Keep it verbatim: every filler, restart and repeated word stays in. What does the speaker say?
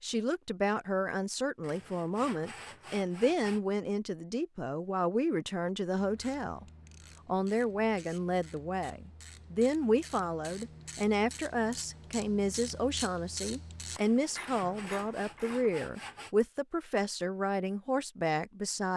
She looked about her uncertainly for a moment and then went into the depot while we returned to the hotel. On their wagon led the way. Then we followed, and after us came Missus O'Shaughnessy, and Miss Hull brought up the rear, with the professor riding horseback beside